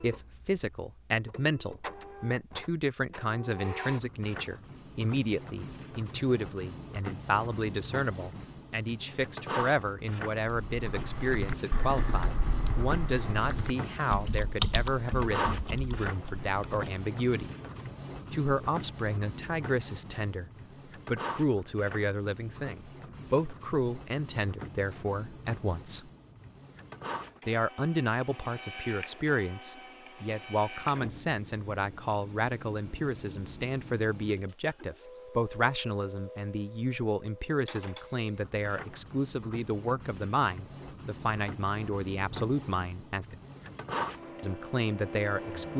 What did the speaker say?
If physical and mental meant two different kinds of intrinsic nature, immediately, intuitively, and infallibly discernible, and each fixed forever in whatever bit of experience it qualified, one does not see how there could ever have arisen any room for doubt or ambiguity. To her offspring the tigress is tender, but cruel to every other living thing, both cruel and tender, therefore, at once. They are undeniable parts of pure experience, yet while common sense and what I call radical empiricism stand for their being objective, both rationalism and the usual empiricism claim that they are exclusively the work of the mind, the finite mind or the absolute mind, as claim that they are exclusively